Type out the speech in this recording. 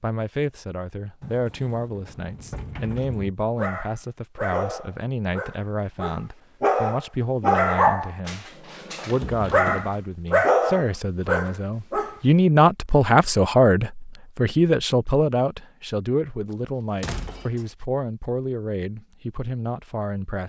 By my faith, said Arthur, there are 2 marvellous knights, and namely Balin passeth the prowess of any knight that ever I found, for much beholden am I unto him. Would God he would abide with me. Sir, said the damosel, ye need not to pull half so hard, for he that shall pull it out shall do it with little might, for he was poor and poorly arrayed, he put him not far in press.